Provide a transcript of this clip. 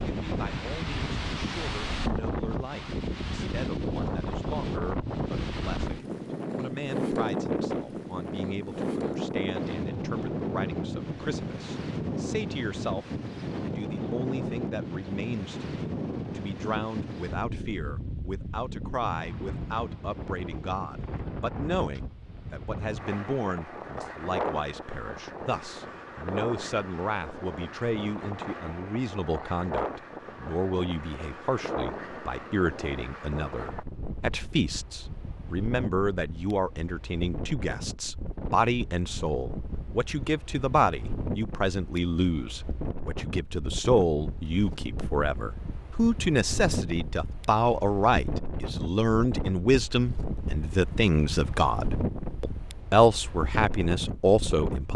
can be by all means shorter, nobler life, instead of one that is longer, but of blessing. When a man prides himself on being able to understand and interpret the writings of Chrysippus, say to yourself, I do the only thing that remains to be drowned without fear, without a cry, without upbraiding God, but knowing that what has been born must likewise perish. Thus, no sudden wrath will betray you into unreasonable conduct, nor will you behave harshly by irritating another. At feasts, remember that you are entertaining two guests, body and soul. What you give to the body, you presently lose. What you give to the soul, you keep forever. Who to necessity doth vow aright is learned in wisdom and the things of God. Else were happiness also impossible.